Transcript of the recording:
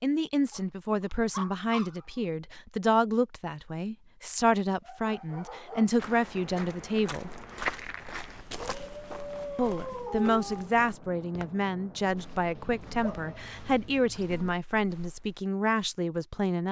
In the instant before the person behind it appeared, the dog looked that way, started up frightened, and took refuge under the table. Fuller, the most exasperating of men, judged by a quick temper, had irritated my friend into speaking rashly was plain enough.